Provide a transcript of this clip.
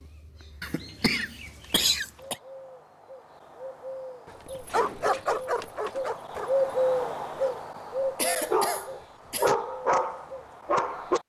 (no speech)